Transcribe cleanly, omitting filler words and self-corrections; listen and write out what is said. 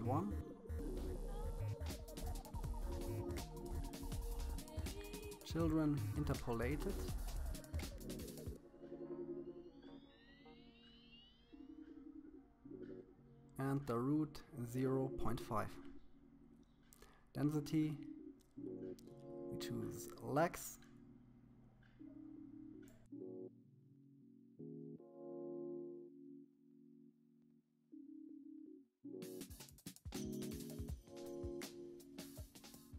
One. Children interpolated. And the root 0.5. Density, we choose lex.